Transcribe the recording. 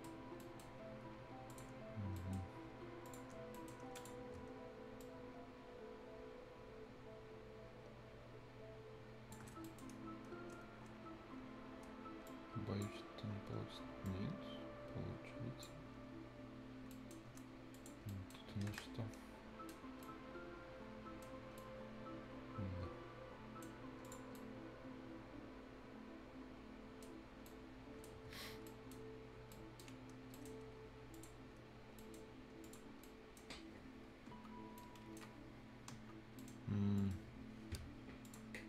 Боюсь, что не получится. Нет, получится. Тут у нас что?